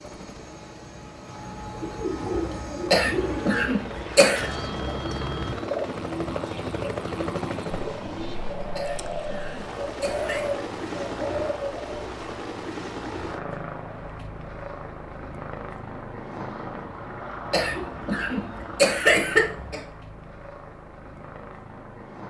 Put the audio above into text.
(no speech)